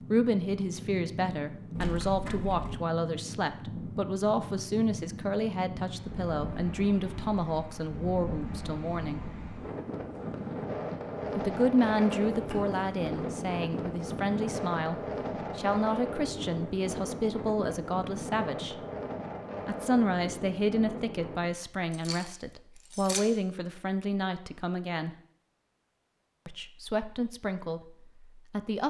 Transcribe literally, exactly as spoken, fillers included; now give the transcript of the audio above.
Reuben hid his fears better, and resolved to watch while others slept, but was off as soon as his curly head touched the pillow and dreamed of tomahawks and war whoops till morning. But the good man drew the poor lad in, saying with his friendly smile, "Shall not a Christian be as hospitable as a godless savage?" At sunrise they hid in a thicket by a spring and rested, while waiting for the friendly night to come again. Swept and sprinkled. At the